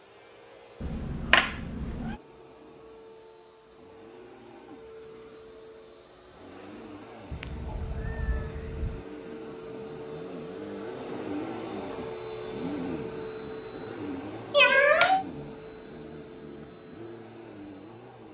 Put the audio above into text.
(no speech)